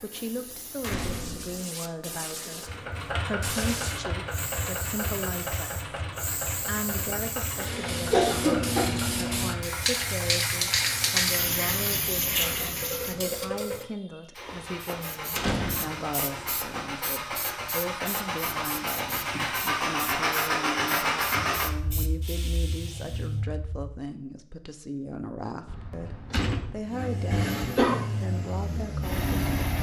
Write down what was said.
but she looked so at this green world about her. Her pink cheeks, her simple life there, and the delicate flexibility her quiet security and the royal good face that his eyes kindled as he joined them. My body, there was something behind that. When you bid me do such a dreadful thing as put to sea on a raft. They hurried down and brought their coffin.